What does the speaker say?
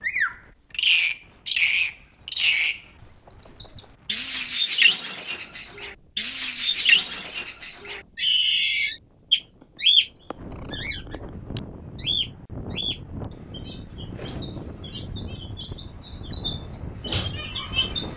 (no speech)